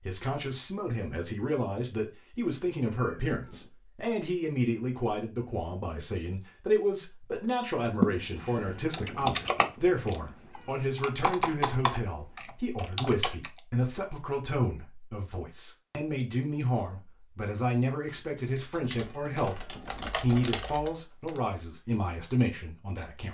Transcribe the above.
His conscience smote him as he realized that he was thinking of her appearance, and he immediately quieted the qualm by saying that it was but natural admiration for an artistic object. Therefore, on his return to his hotel, he ordered whiskey in a sepulchral tone of voice. "Man may do me harm, but as I never expected his friendship or help, he neither falls nor rises in my estimation on that account."